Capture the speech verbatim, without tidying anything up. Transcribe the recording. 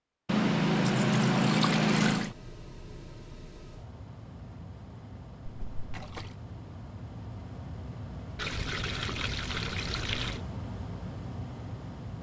(no speech)